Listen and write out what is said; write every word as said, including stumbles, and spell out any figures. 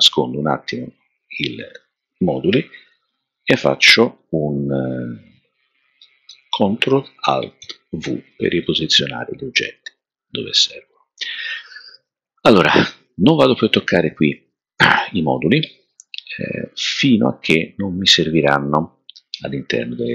nascondo un attimo i moduli e faccio un eh, control alt V per riposizionare gli oggetti dove servono. Allora, non vado più a toccare qui i moduli eh, fino a che non mi serviranno all'interno